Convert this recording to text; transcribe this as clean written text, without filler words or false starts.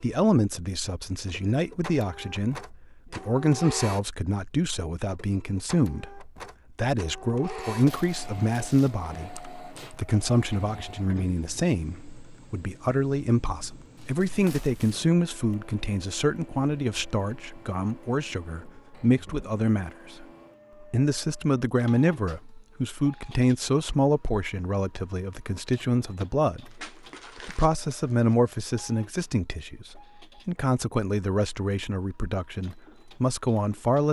The elements of these substances unite with the oxygen. The organs themselves could not do so without being consumed. That is, growth or increase of mass in the body, the consumption of oxygen remaining the same, would be utterly impossible. Everything that they consume as food contains a certain quantity of starch, gum, or sugar mixed with other matters. In the system of the graminivora, whose food contains so small a portion relatively of the constituents of the blood, the process of metamorphosis in existing tissues, and consequently the restoration or reproduction, must go on far less